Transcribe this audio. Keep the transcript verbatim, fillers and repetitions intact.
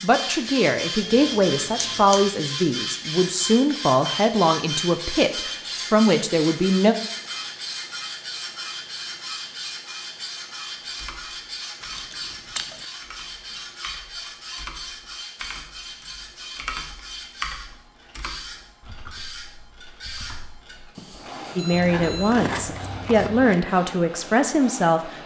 But Tregear, if he gave way to such follies as these, would soon fall headlong into a pit from which there would be no... He married at once, yet learned how to express himself